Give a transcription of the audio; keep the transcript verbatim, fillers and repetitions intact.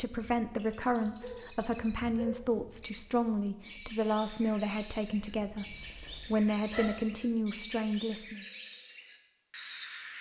to prevent the recurrence of her companion's thoughts too strongly to the last meal they had taken together, when there had been a continual strained listening.